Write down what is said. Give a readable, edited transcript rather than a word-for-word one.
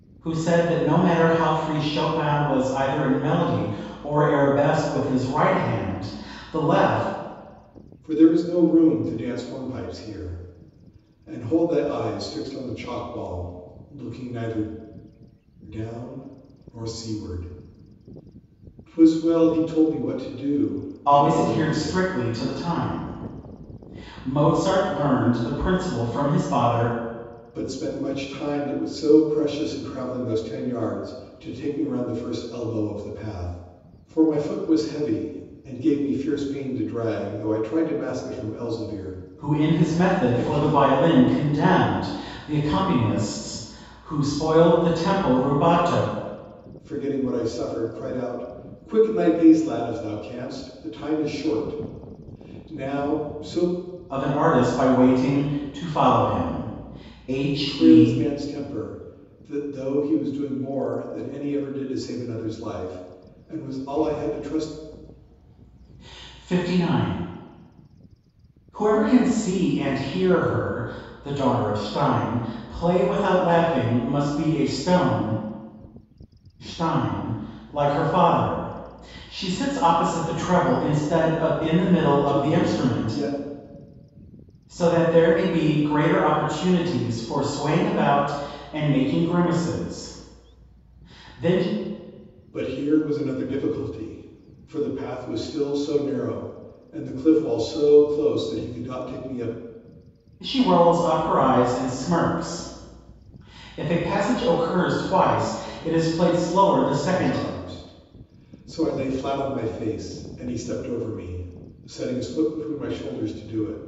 who said that no matter how free Chopin was either in melody or arabesque with his right hand, the left, for there is no room to dance hornpipes here, and hold thy eyes fixed on the chalk ball, looking neither down nor seaward. 'Twas well he told me what to do. Always adhered strictly to the time. Mozart learned the principle from his father, but spent much time that was so precious in traveling those 10 yards to take me around the first elbow of the path. For my foot was heavy and gave me fierce pain to drag, though I tried to mask it from Elzevir, who in his method for the violin condemned the accompanists who spoiled the tempo rubato. Forgetting what I suffered, cried out, "Quicken thy pace, lad, if thou canst, the time is short." Now, so of an artist by waiting to follow him. H.E. man's temper, that though he was doing more than any ever did to save another's life, and was all I had to trust. 59. Whoever can see and hear her, the daughter of Stein, play without laughing must be a stone. Stein, like her father. She sits opposite the treble instead of in the middle of the instrument, so that there may be greater opportunities for swaying about and making grimaces. But here was another difficulty, for the path was still so narrow, and the cliff wall so close that he could not take me up. She rolls up her eyes and smirks. If a passage occurs twice, it is played slower the second time. So I lay flat on my face, and he stepped over me, setting his foot between my shoulders to do it.